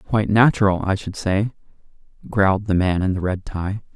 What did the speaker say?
"Quite natural, I should say," growled the man in the red tie.